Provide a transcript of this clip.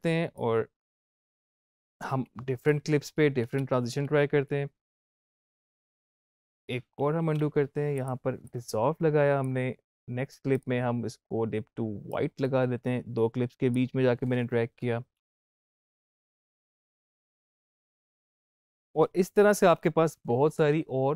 देखते हैं और हम डिफरेंट क्लिप्स पे डिफरेंट ट्रांजिशन ट्राई करते हैं। एक और हम अंडू करते हैं, यहाँ पर डिसॉल्व लगाया हमने, नेक्स्ट क्लिप में हम इसको डिप टू वाइट लगा देते हैं। 2 क्लिप्स के बीच में जाके मैंने ड्रैग किया और इस तरह से आपके पास बहुत सारी और